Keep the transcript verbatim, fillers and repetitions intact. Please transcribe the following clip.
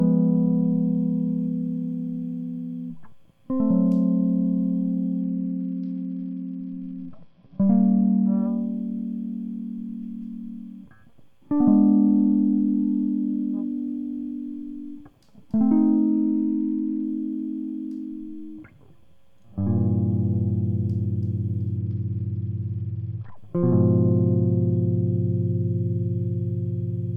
(no speech)